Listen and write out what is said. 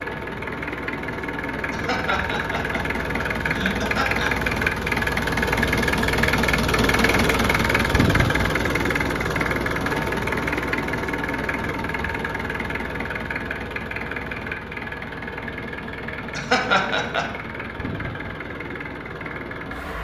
(no speech)